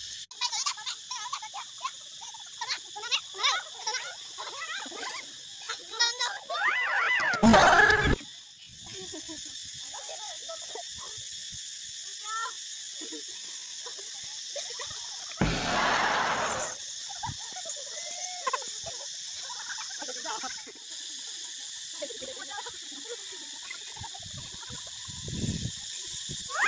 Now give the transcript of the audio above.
(no speech)